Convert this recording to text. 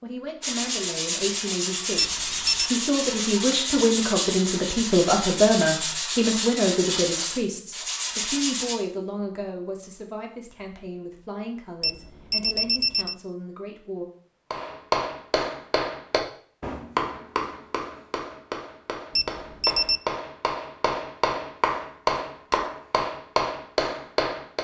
When he went to Mandalay in 1886, he saw that if he wished to win the confidence of the people of Upper Burma, he must win over the Buddhist priests. The puny boy of the long ago was to survive this campaign with flying colours and to lend his counsel in the Great War.